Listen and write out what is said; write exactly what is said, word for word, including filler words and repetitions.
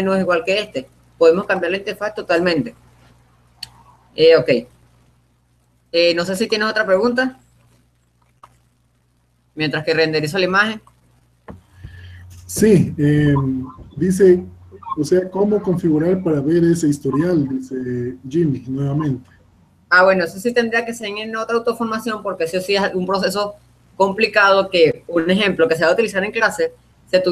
no es igual que este. Podemos cambiar la interfaz totalmente. Eh, ok. Eh, no sé si tienes otra pregunta. Mientras que renderizo la imagen. Sí. Eh, dice, o sea, ¿cómo configurar para ver ese historial? Dice Jimmy nuevamente. Ah, bueno, eso sí tendría que ser en otra autoformación porque eso sí es un proceso complicado que, un ejemplo, que se va a utilizar en clase,